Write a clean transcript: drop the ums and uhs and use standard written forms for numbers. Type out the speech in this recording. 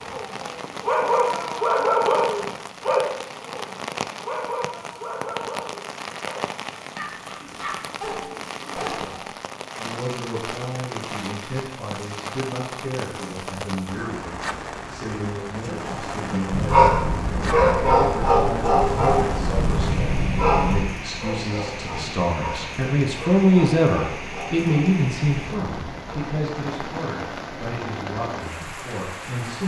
Did not care for what happened really, saving the minute, skipping ahead, make excuses to the stars. Apparently as firmly as ever, it may even seem firm, because it is hard, right? It is rotten, or